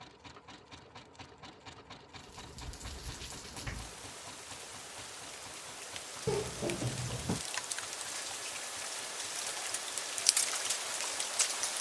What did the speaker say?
(no speech)